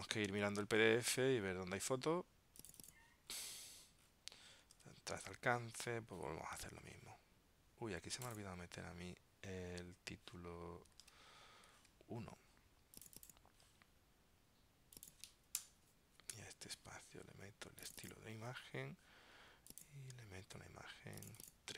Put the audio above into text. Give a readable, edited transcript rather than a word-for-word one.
que ir mirando el PDF y ver dónde hay fotos. Tras alcance, pues volvemos a hacer lo mismo. Uy, aquí se me ha olvidado meter a mí el título 1. Y a este espacio le meto el estilo de imagen y le meto la imagen 3.